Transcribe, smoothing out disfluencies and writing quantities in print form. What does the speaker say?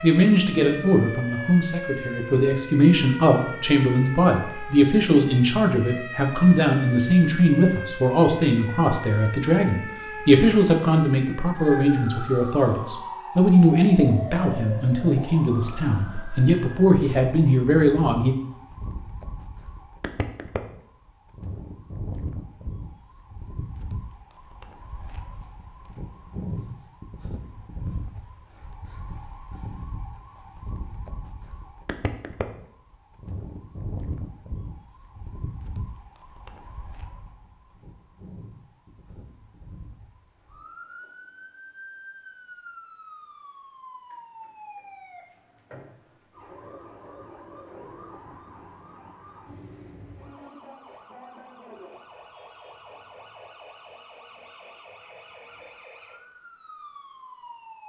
They've managed to get an order from the Home Secretary for the exhumation of Chamberlain's body. The officials in charge of it have come down in the same train with us. We're all staying across there at the Dragon. The officials have gone to make the proper arrangements with your authorities. Nobody knew anything about him until he came to this town, and yet before he had been here very long, he...